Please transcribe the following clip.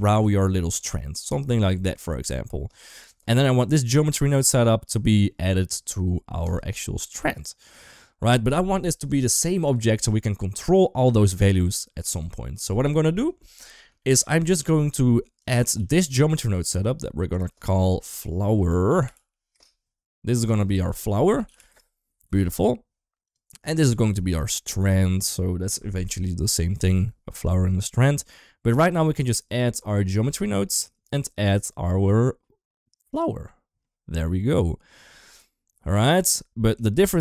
route your little strands, something like that, for example. And then I want this geometry node setup to be added to our actual strand, right? But I want this to be the same object so we can control all those values at some point. So what I'm going to do is I'm just going to add this geometry node setup that we're going to call flower. This is going to be our flower. Beautiful. And this is going to be our strand. So that's eventually the same thing, a flower and a strand. But right now we can just add our geometry nodes and add our flower. There we go. All right. But the difference